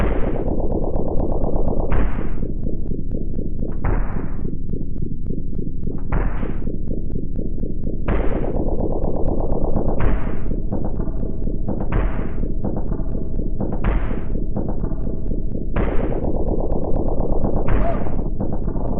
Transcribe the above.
(no speech)